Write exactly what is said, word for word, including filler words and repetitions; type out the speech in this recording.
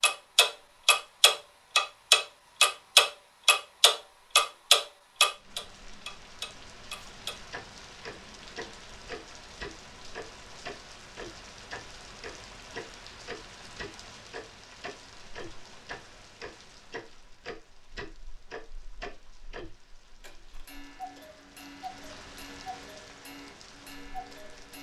(no speech)